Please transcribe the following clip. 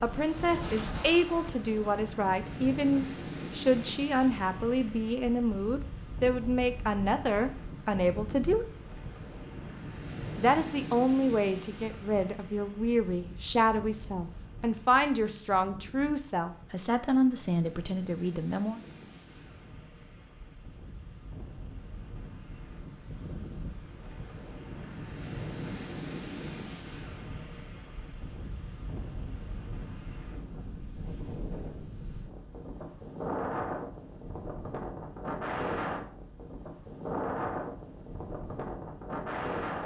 A princess is able to do what is right, even should she unhappily be in a mood that would make another unable to do it. That is the only way to get rid of your weary, shadowy self and find your strong, true self. I sat down on the sand and pretended to read the memoir.